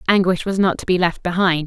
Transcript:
Anguish was not to be left behind.